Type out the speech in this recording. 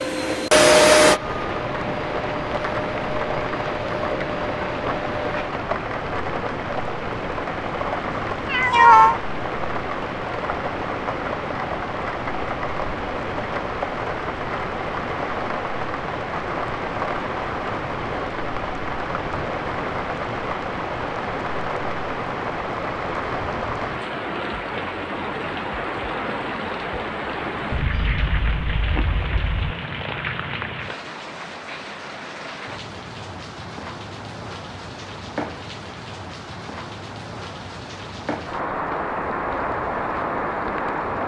(no speech)